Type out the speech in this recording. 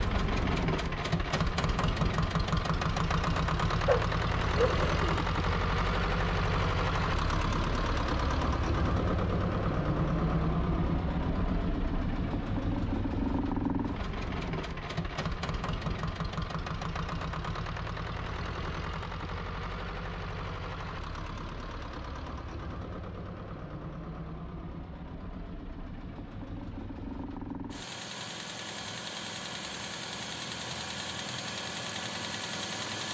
(no speech)